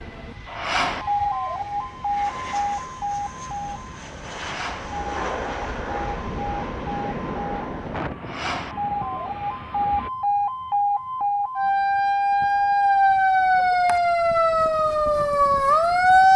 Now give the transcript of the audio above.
(no speech)